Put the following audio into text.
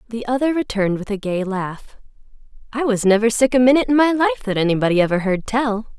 The other returned with a gay laugh. "I was never sick a minute in my life that anybody ever heard tell."